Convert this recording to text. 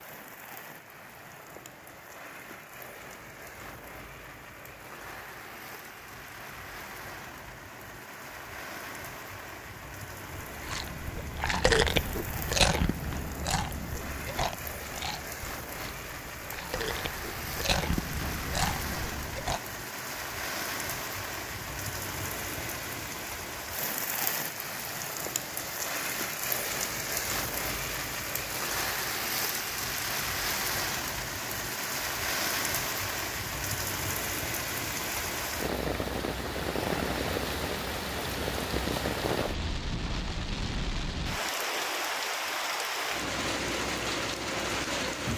(no speech)